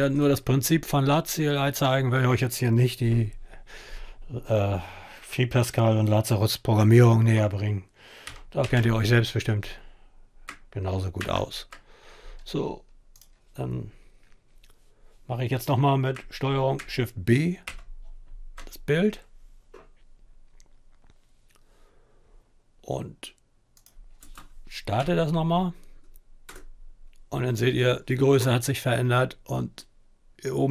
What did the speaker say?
Nur das Prinzip von LaTeX zeigen will ich euch jetzt hier nicht, die Phi Pascal und Lazarus Programmierung näher bringen. Da kennt ihr euch selbst bestimmt genauso gut aus. So, dann mache ich jetzt nochmal mit Steuerung Shift B das Bild. Und starte das nochmal. Und dann seht ihr, die Größe hat sich verändert und hier oben